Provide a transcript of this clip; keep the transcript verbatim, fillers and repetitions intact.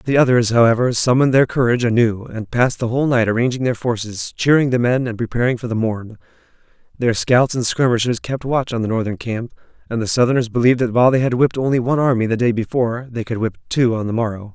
The others, however, summoned their courage anew, and passed the whole night arranging their forces, cheering the men, and preparing for the morn. Their scouts and skirmishers kept watch on the northern camp, and the Southerners believed that while they had whipped only one army the day before, they could whip two on the morrow.